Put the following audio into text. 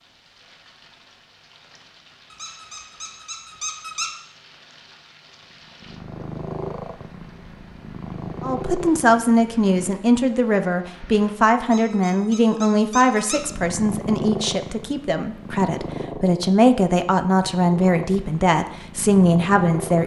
All put themselves in their canoes and entered the river, being 500 men, leaving only 5 or 6 persons in each ship to keep them credit. But at Jamaica they ought not to run very deep in debt, seeing the inhabitants there